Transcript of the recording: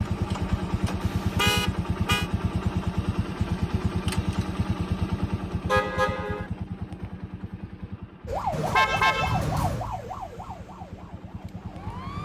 (no speech)